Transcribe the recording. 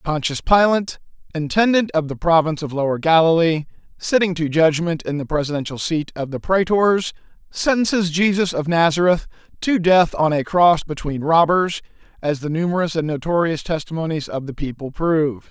Pontius Pilate, intendant of the province of Lower Galilee, sitting to judgment in the presidential seat of the praetors, sentences Jesus of Nazareth to death on a cross between robbers, as the numerous and notorious testimonies of the people prove.